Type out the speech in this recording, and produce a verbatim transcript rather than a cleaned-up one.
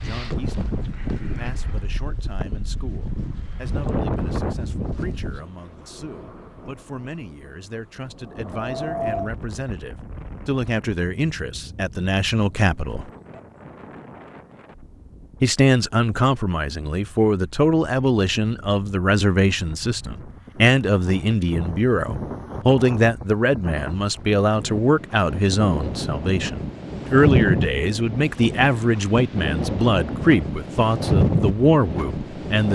John Eastman, who passed but a short time in school, has not only been a successful preacher among the Sioux, but for many years their trusted advisor and representative to look after their interests at the national capital. He stands uncompromisingly for the total abolition of the reservation system and of the Indian Bureau, holding that the red man must be allowed to work out his own salvation. Earlier days would make the average white man's blood creep with thoughts of the war whoop and the